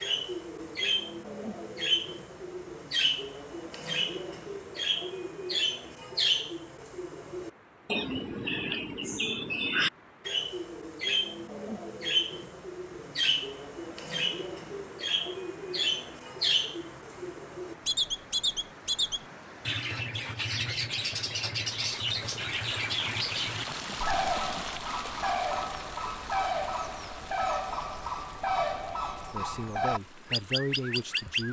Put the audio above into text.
For a single day, that very day which the Jews